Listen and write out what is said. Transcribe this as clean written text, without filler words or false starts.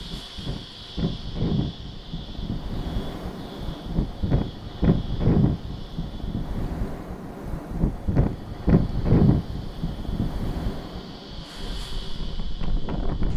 (no speech)